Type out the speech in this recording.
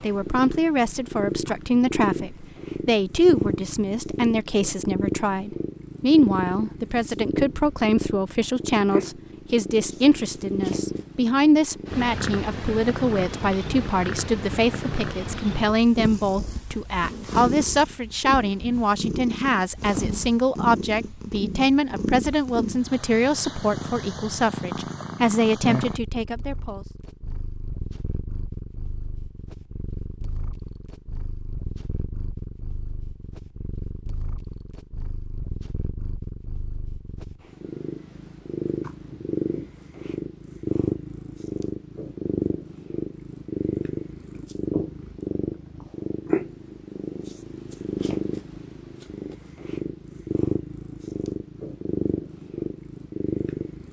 They were promptly arrested for obstructing the traffic. They, too, were dismissed and their cases never tried. Meanwhile, the president could proclaim through official channels his disinterestedness. Behind this matching of political wits by the two parties stood the faithful pickets, compelling them both to act. All this suffrage shouting in Washington has as its single object the attainment of President Wilson's material support for equal suffrage, as they attempted to take up their post.